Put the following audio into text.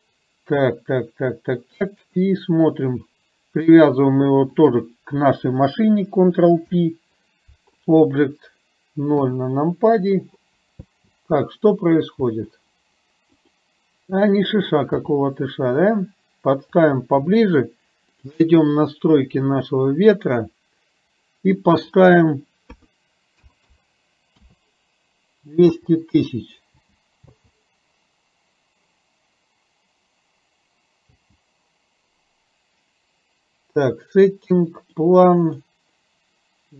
Так. И смотрим. Привязываем его тоже к нашей машине. Ctrl-P. Object 0 на нампаде. Так, что происходит? А не шиша какого-то ша, да? Подставим поближе. Зайдем в настройки нашего ветра. И поставим 200 тысяч. Так, сеттинг, план,